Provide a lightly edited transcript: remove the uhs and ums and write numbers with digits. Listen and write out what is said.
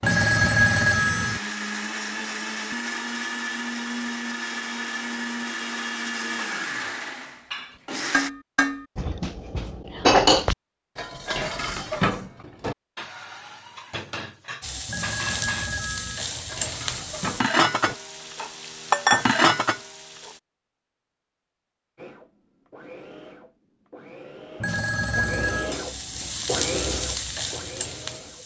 (no speech)